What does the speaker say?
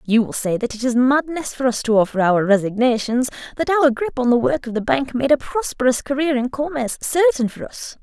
You will say that it is madness for us to offer our resignations, that our grip on the work of the bank made a prosperous career in commerce certain for us.